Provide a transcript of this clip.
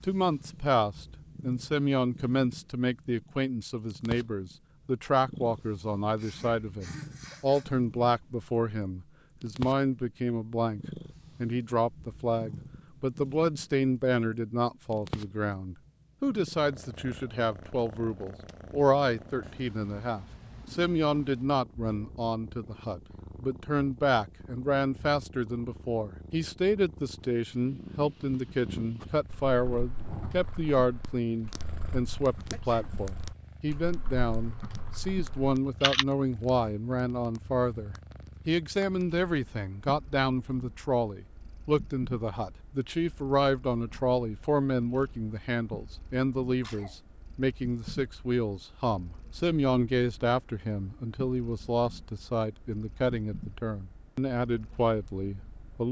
2 months passed, and Semyon commenced to make the acquaintance of his neighbors, the track walkers on either side of him. All turned black before him. His mind became a blank, and he dropped the flag. But the blood-stained banner did not fall to the ground. "Who decides that you should have 12 roubles, or I 13.5? Semyon did not run on to the hut, but turned back and ran faster than before. He stayed at the station, helped in the kitchen, cut firewood, kept the yard clean, and swept the platform. He bent down, seized one without knowing why, and ran on farther. He examined everything, got down from the trolley, looked into the hut. The chief arrived on a trolley, 4 men working the handles and the levers, making the 6 wheels hum. Semyon gazed after him until he was lost to sight in the cutting at the turn, and added quietly,